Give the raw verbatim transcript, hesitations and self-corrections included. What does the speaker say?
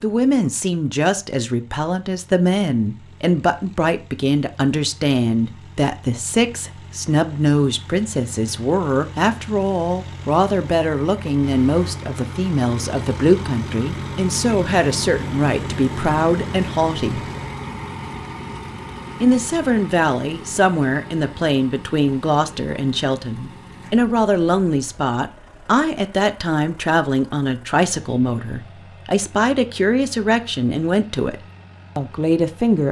The women seemed just as repellent as the men, and Button-Bright began to understand that the six snub-nosed princesses were, after all, rather better looking than most of the females of the Blue Country, and so had a certain right to be proud and haughty. In the Severn Valley, somewhere in the plain between Gloucester and Shelton, in a rather lonely spot, I at that time traveling on a tricycle motor, I spied a curious erection and went to it. I laid a finger